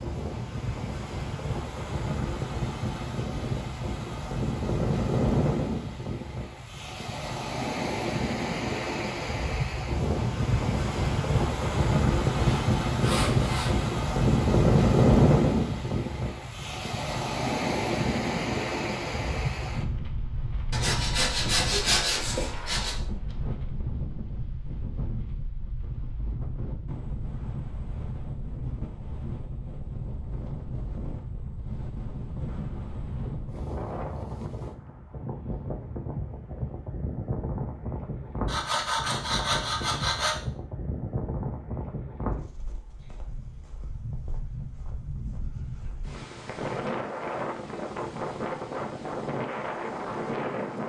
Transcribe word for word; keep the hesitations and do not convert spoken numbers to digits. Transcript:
(no speech)